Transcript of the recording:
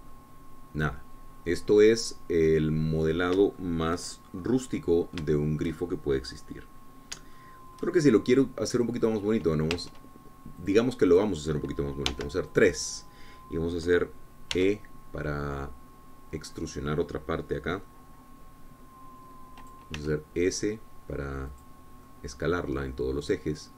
Nada. Esto es el modelado más rústico de un grifo que puede existir. Creo que si lo quiero hacer un poquito más bonito, digamos que lo vamos a hacer un poquito más bonito. Vamos a hacer 3. Y vamos a hacer E para extrusionar otra parte acá. Vamos a hacer S para escalarla en todos los ejes.